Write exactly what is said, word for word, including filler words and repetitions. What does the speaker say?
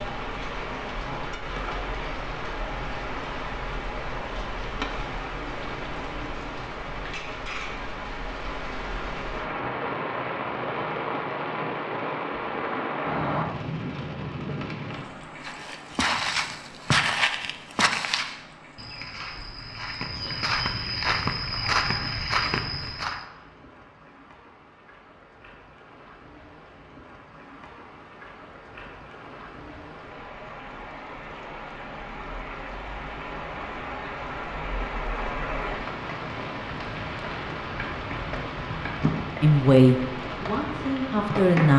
In way, one thing after another.